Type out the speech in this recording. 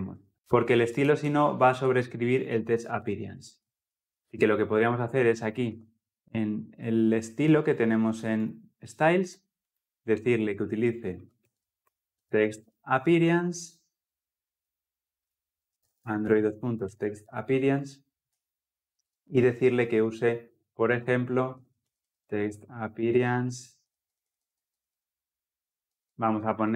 porque el estilo si no va a sobreescribir el text appearance. Así que lo que podríamos hacer es aquí, en el estilo que tenemos en Styles, decirle que utilice text appearance, Android.text appearance, y decirle que use, por ejemplo, text appearance. Vamos a poner